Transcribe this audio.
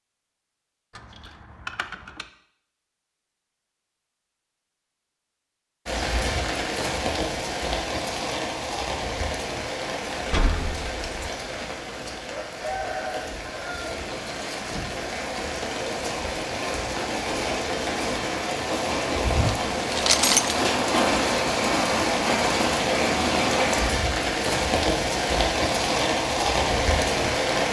(no speech)